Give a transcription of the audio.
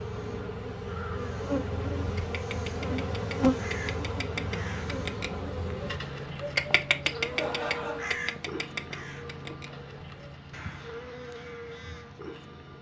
(no speech)